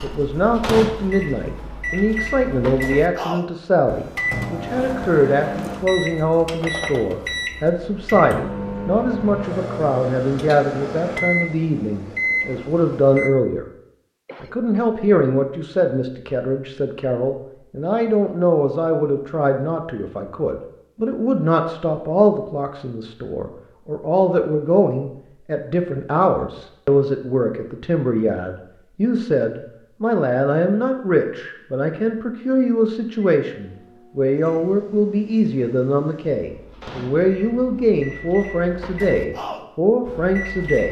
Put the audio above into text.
It was now close to midnight, and the excitement over the accident to Sally, which had occurred after the closing hour for the store, had subsided, not as much of a crowd having gathered at that time of the evening as would have done earlier. "I couldn't help hearing what you said, Mr. Kettridge," said Carol, "and I don't know as I would have tried not to if I could. But it would not stop all the clocks in the store, or all that were going at different hours. I was at work at the timber yard. You said, 'My lad, I am not rich, but I can procure you a situation where your work will be easier than on the quay, and where you will gain 4 francs a day. 4 francs a day.